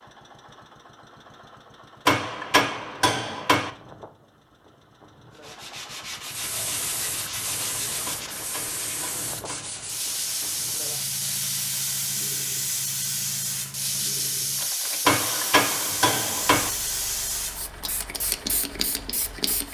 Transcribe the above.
(no speech)